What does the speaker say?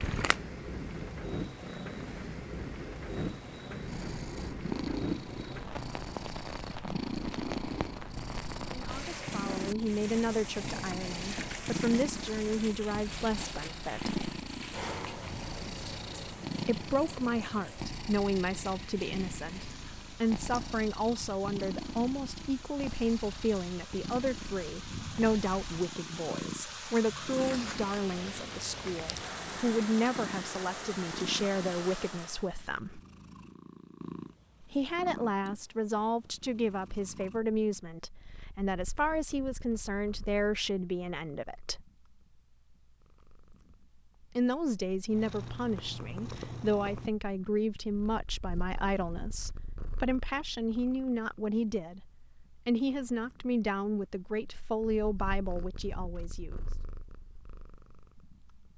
In August following, he made another trip to Ireland, but from this journey he derived less benefit. It broke my heart, knowing myself to be innocent, and suffering also under the almost equally painful feeling that the other three, no doubt wicked boys, were the cruel darlings of the school, who would never have selected me to share their wickedness with them. He had at last resolved to give up his favorite amusement, and that as far as he was concerned there should be an end of it. In those days he never punished me, though I think I grieved him much by my idleness, but in passion he knew not what he did, and he has knocked me down with the great folio Bible which he always used.